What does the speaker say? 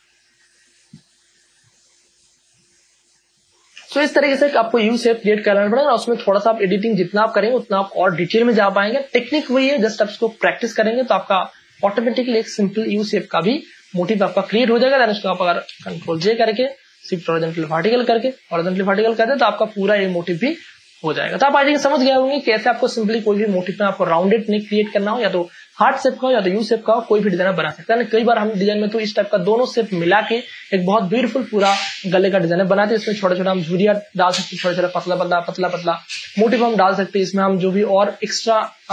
सो इस तरीके से आपको यू शेप क्रिएट करना पड़ेगा और उसमें थोड़ा सा आप एडिटिंग जितना आप करेंगे उतना आप और डिटेल में जा पाएंगे। टेक्निक वही है, जस्ट आप इसको प्रैक्टिस करेंगे तो आपका ऑटोमेटिकली एक सिंपल यू शेप का भी मोटिव आपका क्रिएट हो जाएगा। देन उसको आप अगर कंट्रोल जे करके शिफ्ट हॉरिजॉन्टल वर्टिकल करके हॉरिजॉन्टल वर्टिकल कर दे तो आपका पूरा ये मोटिव भी हो जाएगा। तो आप आई थिंक समझ गए होंगे कैसे आपको सिंपली कोई भी मोटिव में आपको राउंडेड नेक क्रिएट करना हो, या तो हार्ट शेप का हो या तो यू शेप का हो, कोई भी डिजाइन बना सकते हैं। कई बार हम डिजाइन में तो इस टाइप का दोनों शेप मिला के एक बहुत ब्यूटीफुल पूरा गले का डिजाइन बनाते हैं। इसमें छोटा छोटा हम झुरिया डाल सकते हैं, छोटा छोटा पतला पतला मोटिव हम डाल सकते हैं। इसमें हम जो भी और एक्स्ट्रा